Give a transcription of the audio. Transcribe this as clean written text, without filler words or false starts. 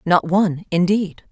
Not one, indeed.